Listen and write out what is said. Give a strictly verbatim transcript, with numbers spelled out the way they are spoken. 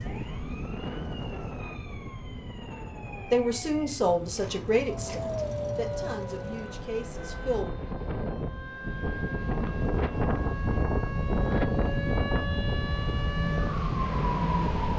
They were soon sold to such a great extent that tons of huge cases filled